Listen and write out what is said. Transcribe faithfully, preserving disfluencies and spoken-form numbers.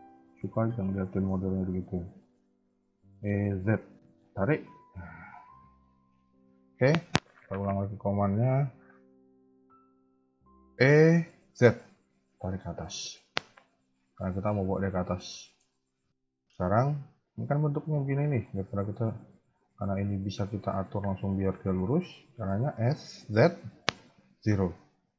주가장 내었던 모델은 이렇게 E Z tarik. Oke, kita ulang lagi komannya. E Z tarik ke atas. Karena kita mau bawa dia ke atas. Sekarang ini kan bentuknya begini nih, karena kita karena ini bisa kita atur langsung biar dia lurus. Caranya S Z zero.